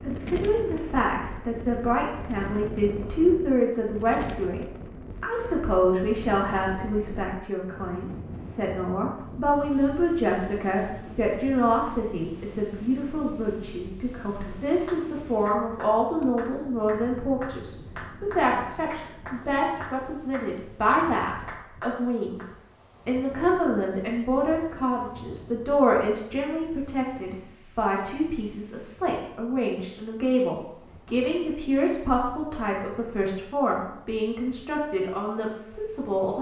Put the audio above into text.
Considering the fact that the Bright family did 2/3 of the rescuing, I suppose we shall have to respect your claim, said Nora. But remember, Jessica, that generosity is a beautiful virtue to cultivate. This is the form of all the noble northern portraits, without exception, best represented by that of Weems. In the Cumberland and border cottages, the door is generally protected by 2 pieces of slate arranged in a gable, giving the purest possible type of the first form, being constructed on the principle of